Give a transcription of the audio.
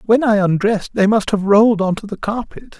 When I undressed, they must have rolled onto the carpet.